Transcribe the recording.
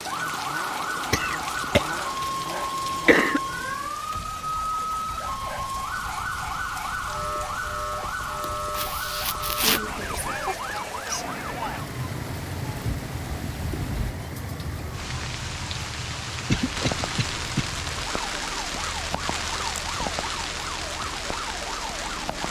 (no speech)